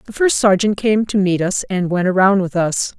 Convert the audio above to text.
The first sergeant came to meet us and went around with us.